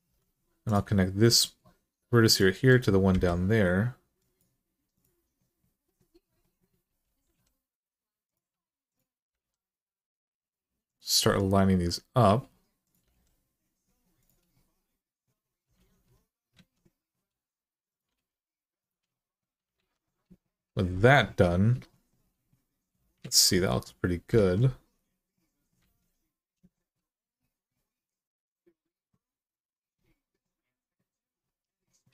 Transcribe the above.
And I'll connect this vertex here to the one down there. Start lining these up. With that done, let's see, that looks pretty good.